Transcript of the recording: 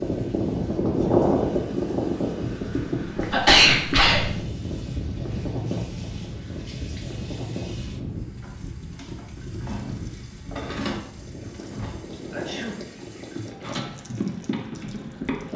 Achoo.